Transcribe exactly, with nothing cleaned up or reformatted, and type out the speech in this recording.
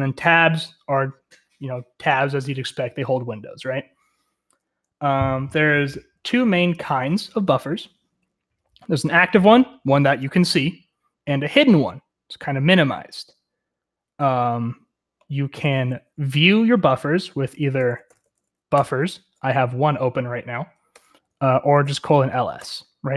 And tabs are, you know, tabs as you'd expect. They hold windows, right? Um, there's two main kinds of buffers. There's an active one, one that you can see, and a hidden one. It's kind of minimized. Um, you can view your buffers with either buffers. I have one open right now, uh, or just colon L S, right?